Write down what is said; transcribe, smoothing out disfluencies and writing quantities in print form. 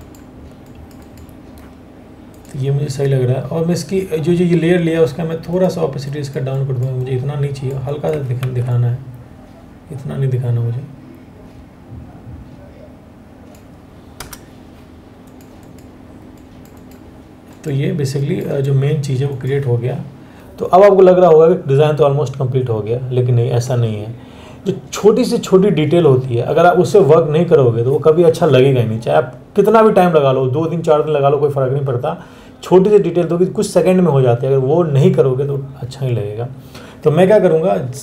तो ये मुझे सही लग रहा है। और मैं इसकी जो ये लेयर लिया उसका मैं थोड़ा सा ऑपेसिटी इसका डाउन कर दूँगा, मुझे इतना नहीं चाहिए, हल्का सा दिखाना है, इतना नहीं दिखाना मुझे। तो ये बेसिकली जो मेन चीज़ है वो क्रिएट हो गया। तो अब आपको लग रहा होगा कि डिज़ाइन तो ऑलमोस्ट कंप्लीट हो गया, लेकिन नहीं, ऐसा नहीं है। जो छोटी से छोटी डिटेल होती है अगर आप उससे वर्क नहीं करोगे तो वो कभी अच्छा लगेगा ही नहीं, चाहे आप कितना भी टाइम लगा लो, 2 दिन 4 दिन लगा लो, कोई फ़र्क नहीं पड़ता। छोटी सी डिटेल तो कुछ सेकंड में हो जाती है, अगर वो नहीं करोगे तो अच्छा नहीं लगेगा। तो मैं क्या करूँगा,